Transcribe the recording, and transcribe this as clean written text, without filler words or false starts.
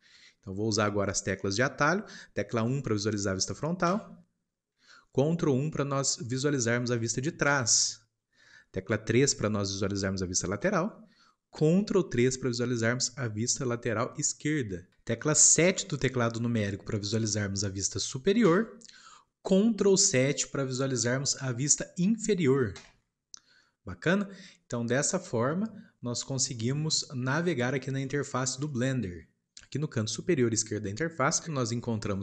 Então, vou usar agora as teclas de atalho. Tecla 1 para visualizar a vista frontal. Ctrl 1 para nós visualizarmos a vista de trás. Tecla 3 para nós visualizarmos a vista lateral. Ctrl 3 para visualizarmos a vista lateral esquerda. Tecla 7 do teclado numérico para visualizarmos a vista superior. Ctrl 7 para visualizarmos a vista inferior. Bacana? Então, dessa forma, nós conseguimos navegar aqui na interface do Blender. Aqui no canto superior esquerdo da interface, nós encontramos